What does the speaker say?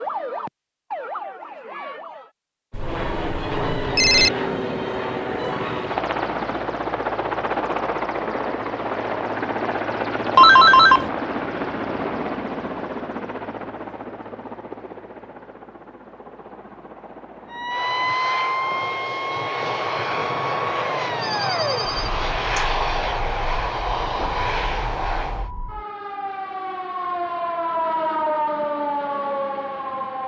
(no speech)